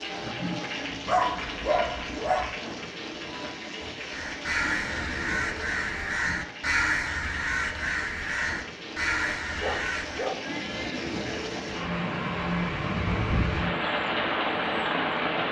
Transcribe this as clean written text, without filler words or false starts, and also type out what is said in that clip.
(no speech)